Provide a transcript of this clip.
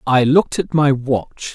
I looked at my watch.